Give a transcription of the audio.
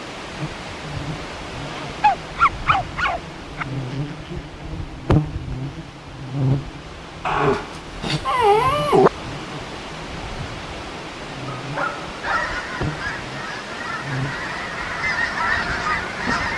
(no speech)